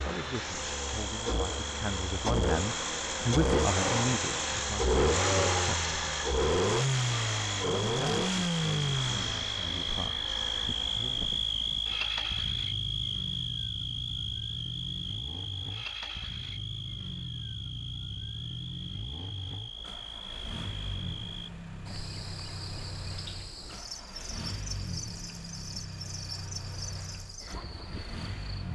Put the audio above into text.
Solid witness holding the lighted candle with one hand and with the other a needle.